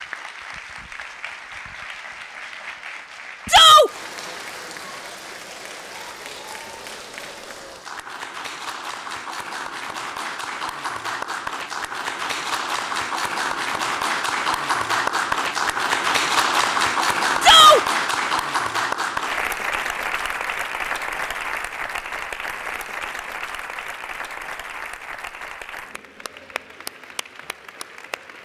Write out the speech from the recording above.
(no speech)